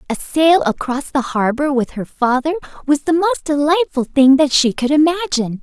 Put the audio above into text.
A sail across the harbor with her father was the most delightful thing that she could imagine.